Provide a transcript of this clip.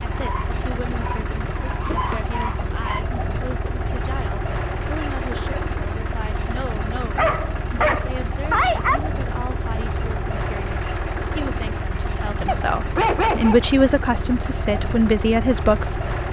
At this the two women servants lifted up their hands and eyes, and supposed that Mr. Giles, pulling out his shirt frill, replied, "No, no;" and that if they observed that he was at all haughty towards inferiors, he would beg them to tell him so, in which he was accustomed to sit when busy at his books.